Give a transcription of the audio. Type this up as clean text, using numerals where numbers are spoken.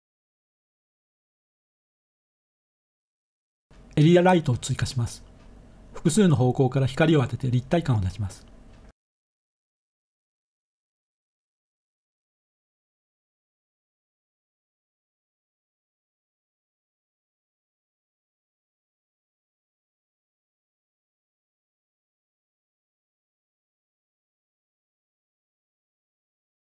エリアライトを追加します。複数の方向から光を当てて立体感を出します。